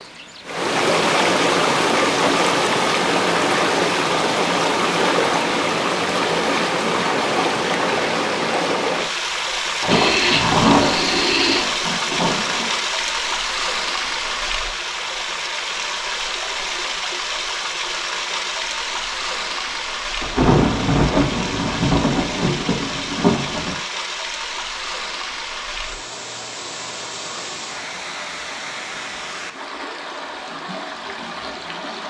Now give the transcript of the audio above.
(no speech)